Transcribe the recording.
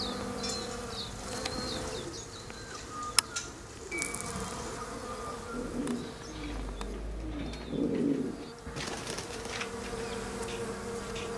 (no speech)